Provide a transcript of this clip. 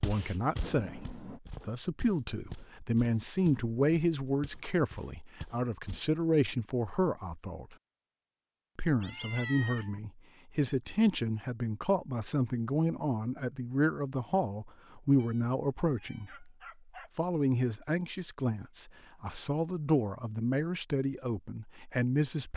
One cannot say, thus appealed to, the man seemed to weigh his words carefully out of consideration for her, I thought. Appearance of having heard me. His attention had been caught by something going on at the rear of the hall we were now approaching. Following his anxious glance, I saw the door of the mayor's study open, and Mrs.